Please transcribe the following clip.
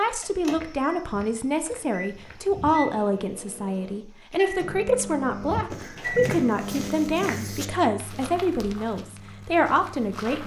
To be looked down upon is necessary to all elegant society, and if the crickets were not black, we could not keep them down, because, as everybody knows, they are often a great